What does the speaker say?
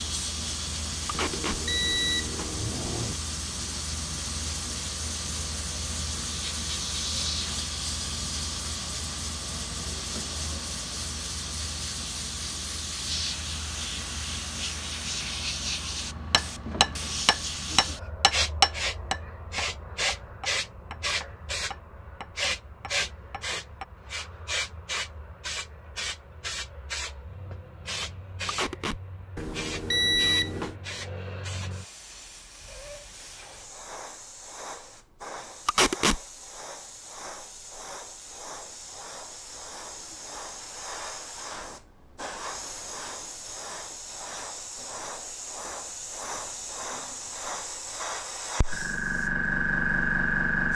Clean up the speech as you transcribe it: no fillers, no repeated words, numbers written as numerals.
(no speech)